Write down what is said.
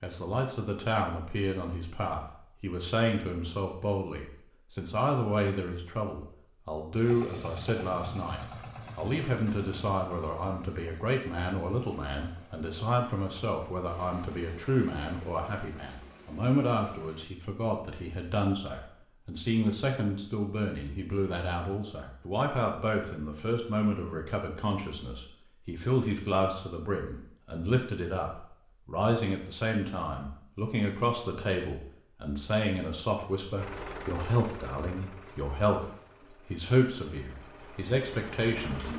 As the lights of the town appeared on his path he was saying to himself boldly, "Since either way there is trouble, I'll do as I said last night. I'll leave Heaven to decide whether I'm to be a great man or a little man, and decide for myself whether I'm to be a true man or a happy man." A moment afterwards he forgot that he had done so, and seeing the second still burning he blew that out also. To wipe out both in the first moment of recovered consciousness, he filled his glass to the brim and lifted it up, rising at the same time, looking across the table and saying in a soft whisper, "Your health, darling, your health." His hopes of you, his expectations and